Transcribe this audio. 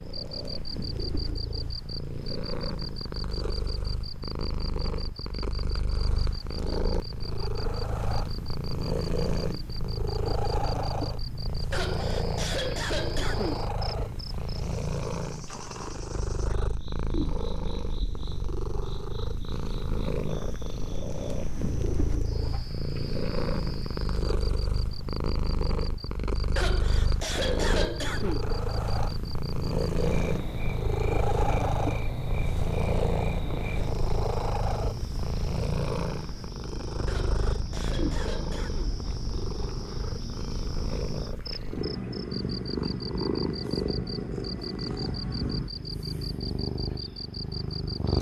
(no speech)